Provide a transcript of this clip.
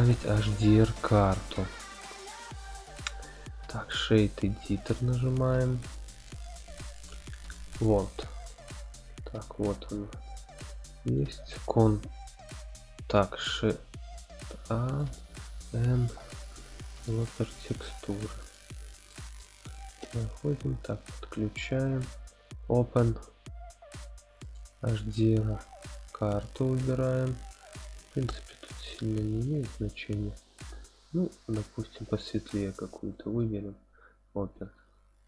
HDR карту. Так, Shade Editor нажимаем. Вот. Так, вот он. Есть так, Water текстуры. Находим, так, подключаем. Open. HDR карту выбираем. В принципе, тут сильно не имеет значения. Ну, допустим, посветлее какую-то выберем. Open.